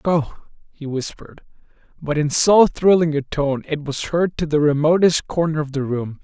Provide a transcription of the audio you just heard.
"Oh," he whispered, but in so thrilling a tone it was heard to the remotest corner of the room.